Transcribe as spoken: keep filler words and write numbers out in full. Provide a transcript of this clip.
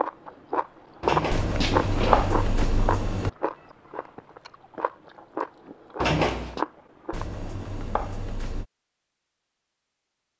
(no speech)